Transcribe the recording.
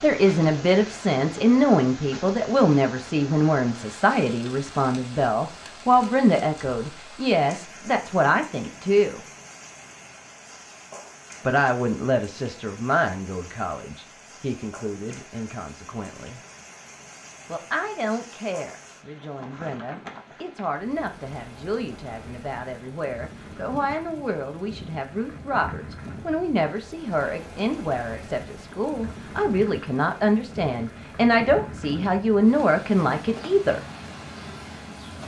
There isn't a bit of sense in knowing people that we'll never see when we're in society, responded Belle, while Brenda echoed, yes, that's what I think too. But I wouldn't let a sister of mine go to college, he concluded inconsequently. Well, I don't care, rejoined Brenda. It's hard enough to have Julia tagging about everywhere, but why in the world we should have Ruth Roberts when we never see her anywhere except at school, I really cannot understand, and I don't see how you and Nora can like it either.